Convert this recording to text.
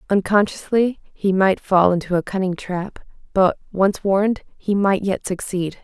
Unconsciously, he might fall into a cunning trap, but once warned, he might yet succeed.